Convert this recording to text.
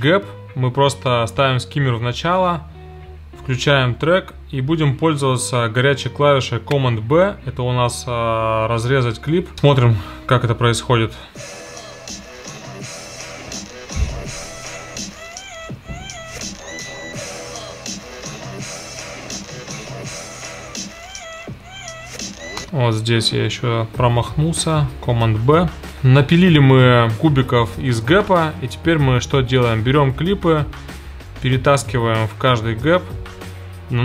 гэп. Мы просто ставим скиммер в начало, включаем трек и будем пользоваться горячей клавишей Command-B. Это у нас разрезать клип. Смотрим, как это происходит. Вот здесь я еще промахнулся. Command-B. Напилили мы кубиков из гэпа. И теперь мы что делаем? Берем клипы, перетаскиваем в каждый гэп.